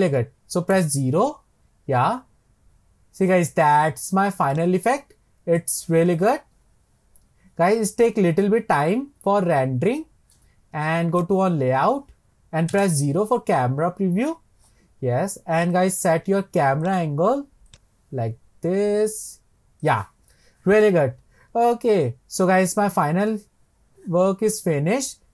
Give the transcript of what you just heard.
it. So press 0. Yeah. See guys, that's my final effect. It's really good. Guys, take little bit time for rendering and go to on layout and press 0 for camera preview. Yes. And guys, set your camera angle like this. Yeah. Really good. Okay. So guys, my final work is finished.